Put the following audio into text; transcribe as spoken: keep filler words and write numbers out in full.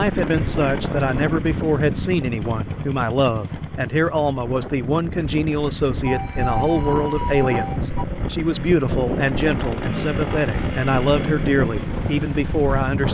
Life had been such that I never before had seen anyone whom I loved, and here Alma was the one congenial associate in a whole world of aliens. She was beautiful and gentle and sympathetic, and I loved her dearly, even before I understood